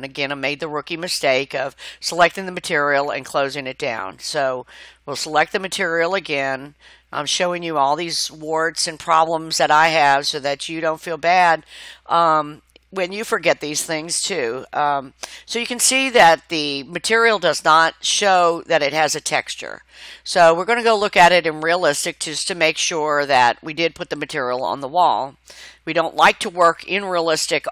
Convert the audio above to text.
Again, I made the rookie mistake of selecting the material and closing it down. So we'll select the material again. I'm showing you all these warts and problems that I have so that you don't feel bad when you forget these things too. So you can see that the material does not show that it has a texture. So we're going to go look at it in realistic just to make sure that we did put the material on the wall. We don't like to work in realistic